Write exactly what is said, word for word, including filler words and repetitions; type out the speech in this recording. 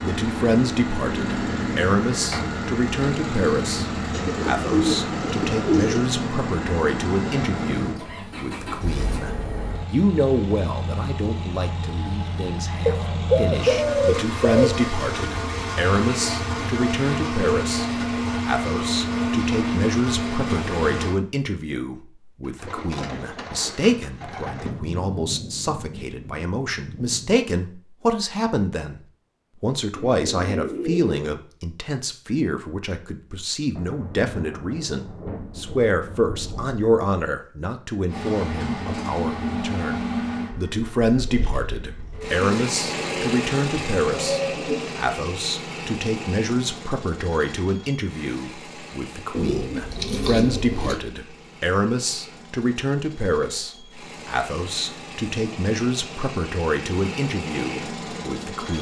The two friends departed, Aramis to return to Paris, Athos to take measures preparatory to an interview with the Queen. You know well that I don't like to leave things half-finished. The two friends departed, Aramis to return to Paris, Athos to take measures preparatory to an interview with the Queen. Mistaken? Cried the Queen, almost suffocated by emotion. Mistaken? What has happened then? Once or twice I had a feeling of intense fear for which I could perceive no definite reason. Swear first, on your honor, not to inform him of our return. The two friends departed, Aramis to return to Paris, Athos to take measures preparatory to an interview with the Queen. The friends departed, Aramis to return to Paris, Athos to take measures preparatory to an interview with the Queen.